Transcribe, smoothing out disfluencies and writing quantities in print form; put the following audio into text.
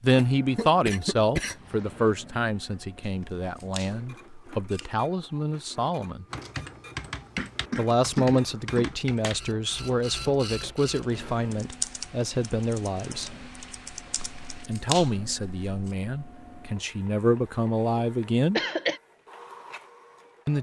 Then he bethought himself, for the first time since he came to that land, of the Talisman of Solomon. The last moments of the great tea masters were as full of exquisite refinement as had been their lives. "And tell me," said the young man, "can she never become alive again?" And the